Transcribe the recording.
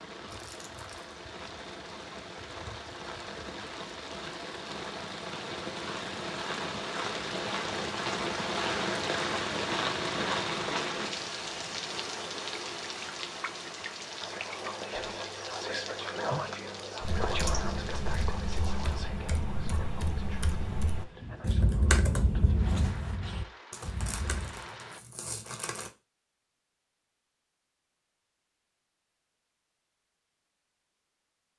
(no speech)